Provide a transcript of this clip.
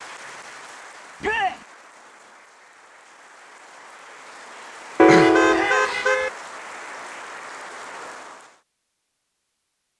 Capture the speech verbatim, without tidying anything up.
(no speech)